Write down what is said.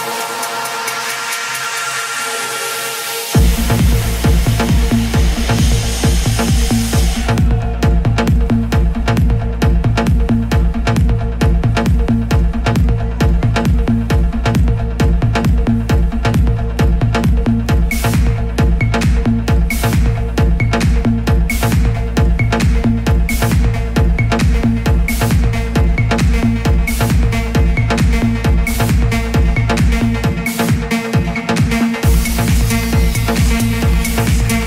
(no speech)